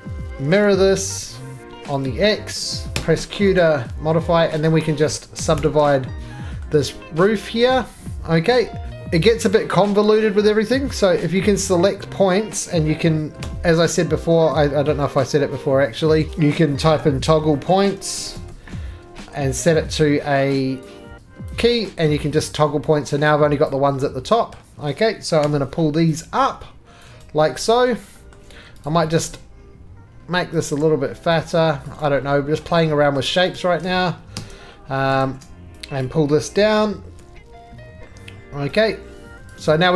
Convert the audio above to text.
mirror this on the X, press Q to modify, and then we can just subdivide this roof here. Okay, it gets a bit convoluted with everything, so if you can select points, and you can, as I said before, I don't know if I said it before actually, you can type in toggle points and set it to a key, and you can just toggle points. So now I've only got the ones at the top. Okay, so I'm going to pull these up like so. I might just make this a little bit fatter. I don't know, just playing around with shapes right now. And pull this down. Okay, so now